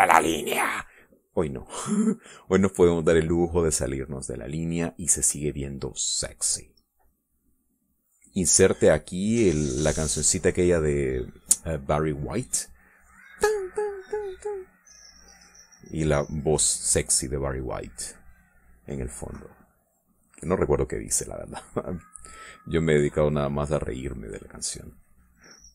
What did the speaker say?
a la línea. Hoy no. Hoy nos podemos dar el lujo de salirnos de la línea y se sigue viendo sexy. Inserte aquí la cancioncita aquella de Barry White. Y la voz sexy de Barry White en el fondo. No recuerdo qué dice, la verdad. Yo me he dedicado nada más a reírme de la canción.